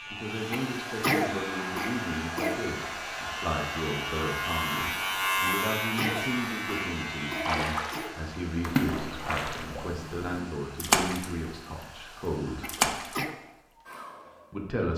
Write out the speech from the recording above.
Because there's no expectation that you like your fellow farmers, and without even single dignity, as he refills his pipe and requests the landlord to bring to his cottage cold, would tell us